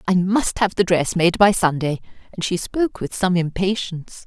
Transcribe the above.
I must have the dress made by Sunday, and she spoke with some impatience.